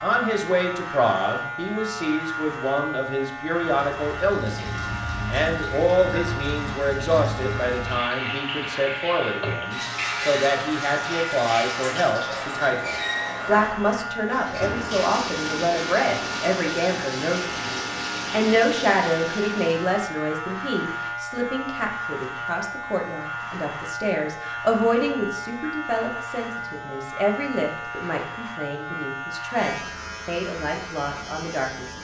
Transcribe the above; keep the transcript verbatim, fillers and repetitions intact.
On his way to Prague he was seized with one of his periodical illnesses, and all his means were exhausted by the time he could set forward again, so that he had to apply for help to Tycho. Black must turn up every so often in the weather bread, every gambler knows it. And no shadow could have made less noise than he, slipping cat-footed across the courtyard and up the stairs, avoiding with super-developed sensitiveness every lift that might complain beneath his tread, made a light blot on the darkness of